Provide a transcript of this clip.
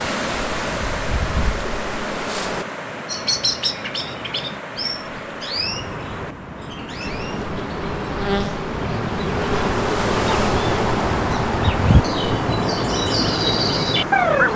(no speech)